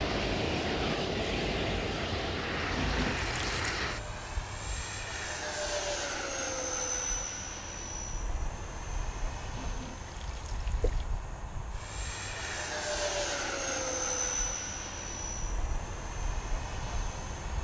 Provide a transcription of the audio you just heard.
(no speech)